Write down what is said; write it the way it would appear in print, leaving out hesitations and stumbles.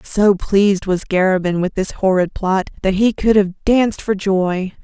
So pleased was Garabin with this horrid plot that he could have danced for joy.